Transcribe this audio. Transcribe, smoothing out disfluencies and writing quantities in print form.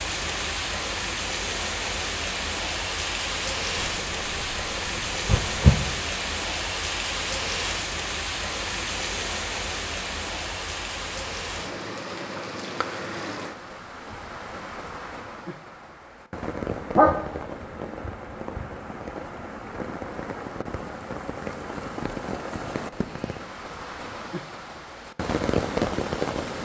(no speech)